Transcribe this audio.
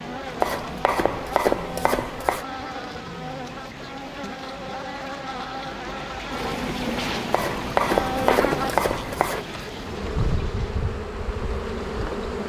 (no speech)